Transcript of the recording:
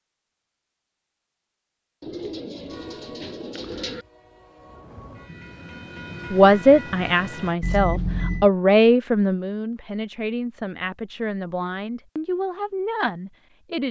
Was it, I asked myself, a ray from the moon penetrating some aperture in the blind? You will have none. It